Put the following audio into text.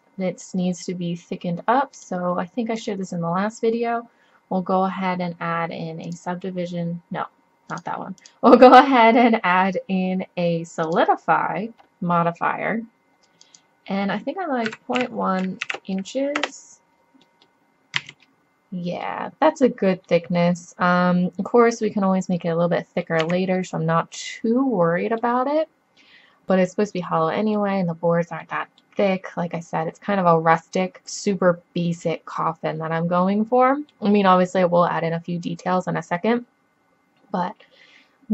It needs to be thickened up, so I think I showed this in the last video. We'll go ahead and add in a subdivision. No, not that one. We'll go ahead and add in a solidify modifier. And I think I like 0.1 inches. Yeah, that's a good thickness. Of course, we can always make it a little bit thicker later, so I'm not too worried about it. But it's supposed to be hollow anyway, and the boards aren't that thick. Like I said, it's kind of a rustic, super basic coffin that I'm going for. I mean, obviously, I will add in a few details in a second, but